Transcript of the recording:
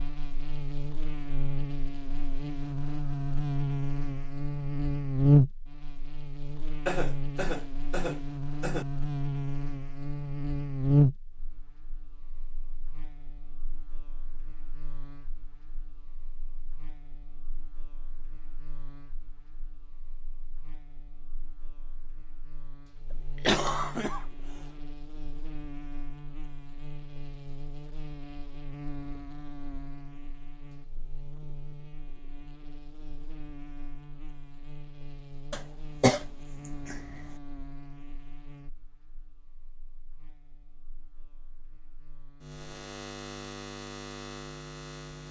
(no speech)